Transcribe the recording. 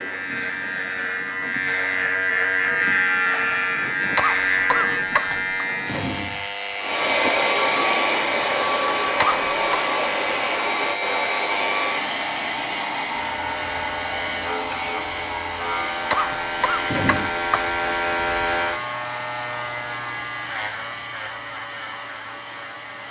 (no speech)